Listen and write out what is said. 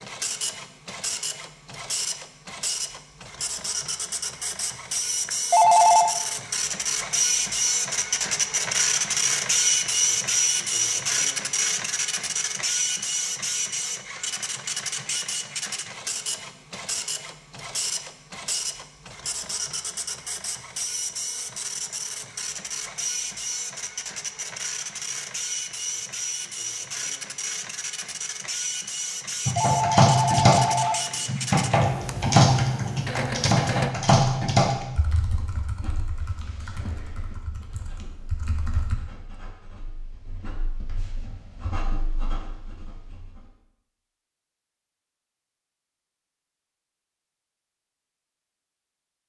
(no speech)